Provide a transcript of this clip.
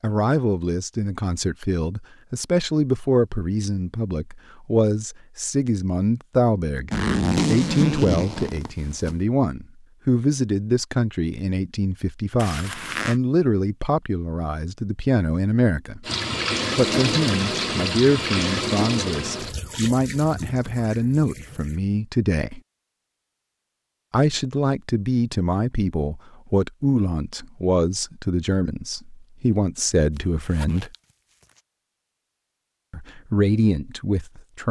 Arrival of Liszt in the concert field, especially before a Parisian public, was Sigismund Thalberg, 1812 to 1871, who visited this country in 1855 and literally popularized the piano in America. But for him, my dear friend Franz Liszt, you might not have had a note from me today. I should like to be to my people what Uhland was to the Germans, he once said to a friend. Radiant with